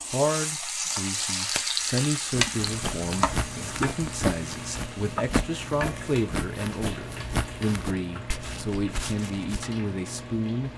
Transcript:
hard, greasy, semicircular form of different sizes with extra strong flavor and odor when brie, so it can be eaten with a spoon